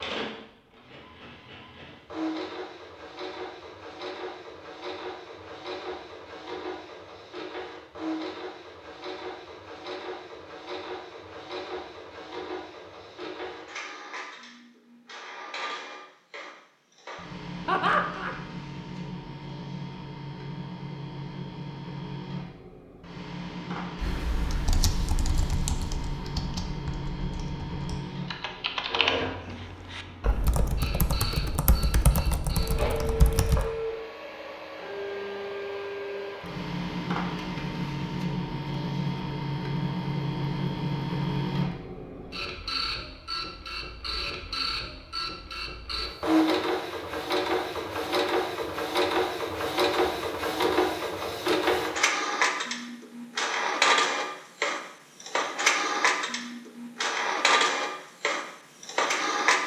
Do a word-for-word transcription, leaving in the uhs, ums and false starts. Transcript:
(no speech)